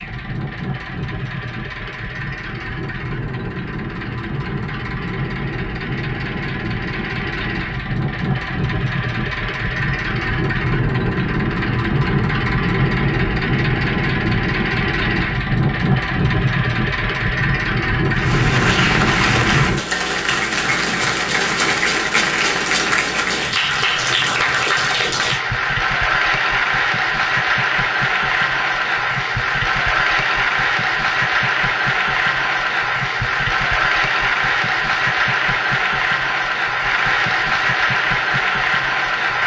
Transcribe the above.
(no speech)